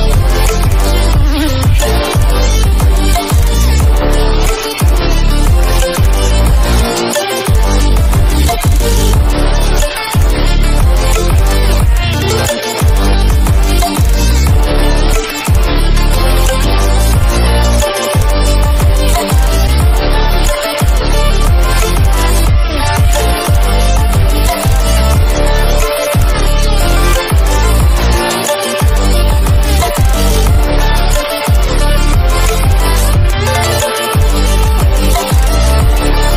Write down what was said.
(no speech)